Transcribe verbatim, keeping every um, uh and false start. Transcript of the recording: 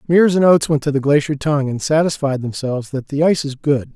Meares and Oates went to the Glacier Tongue and satisfied themselves that the ice is good.